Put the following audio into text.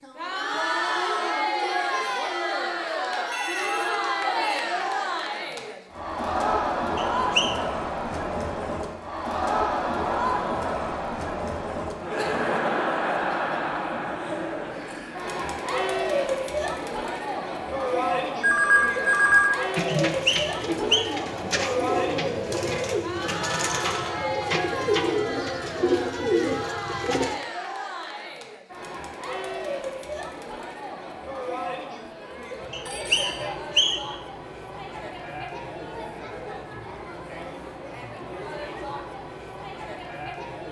(no speech)